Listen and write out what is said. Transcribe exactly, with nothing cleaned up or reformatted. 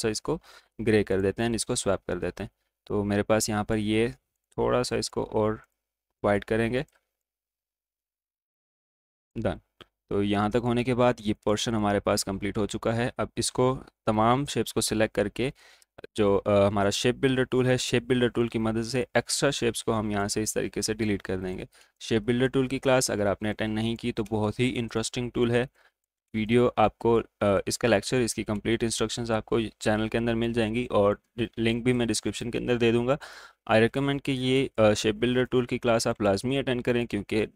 सा इसको ग्रे कर देते हैं, इसको स्वैप कर देते हैं। तो मेरे पास यहाँ पर ये थोड़ा सा इसको और वाइट करेंगे, डन। तो यहाँ तक होने के बाद ये पोर्शन हमारे पास कंप्लीट हो चुका है। अब इसको तमाम शेप्स को सिलेक्ट करके जो आ, हमारा शेप बिल्डर टूल है, शेप बिल्डर टूल की मदद से एक्स्ट्रा शेप्स को हम यहाँ से इस तरीके से डिलीट कर देंगे। शेप बिल्डर टूल की क्लास अगर आपने अटेंड नहीं की तो बहुत ही इंटरेस्टिंग टूल है। वीडियो आपको आ, इसका लेक्चर, इसकी कंप्लीट इंस्ट्रक्शंस आपको चैनल के अंदर मिल जाएंगी और लिंक भी मैं डिस्क्रिप्शन के अंदर दे दूंगा। आई रिकमेंड कि ये शेप बिल्डर टूल की क्लास आप लाजमी अटेंड करें, क्योंकि